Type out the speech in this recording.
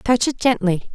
Touch it gently.